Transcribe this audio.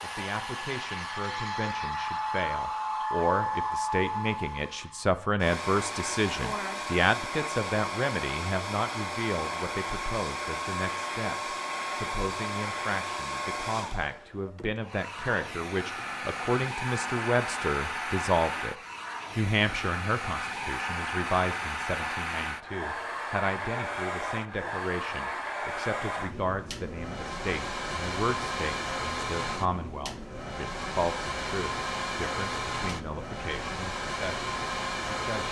if the application for a convention should fail, or if the state making it should suffer an adverse decision, the advocates of that remedy have not revealed what they proposed as the next step, supposing the infraction of the compact to have been of that character which, according to Mr. Webster, dissolved it. New Hampshire in her Constitution, as revised in 1792, had identically the same declaration, except as regards the name of the state, and the word state instead of commonwealth, which is false and true, difference between nullification and secession, because